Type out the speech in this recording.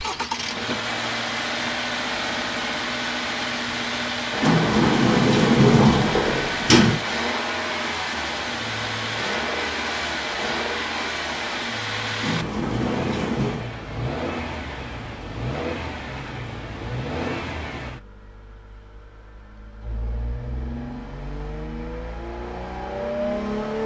(no speech)